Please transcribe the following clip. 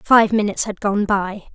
5 minutes had gone by.